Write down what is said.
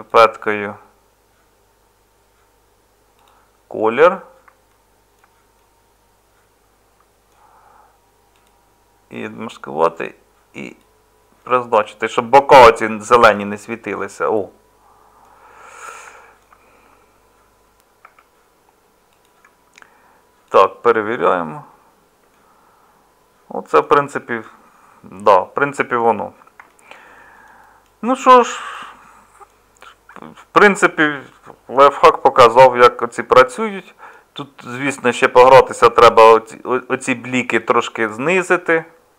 випадкою колір і відмаскувати, і призначити, щоб бока оці зелені не світилися. О! Так, перевіряємо. Оце, в принципі, да, в принципі, воно. Ну що ж, в принципі, лайфхак показав, як оці працюють. Тут, звісно, ще погратися треба, оці бліки трошки знизити,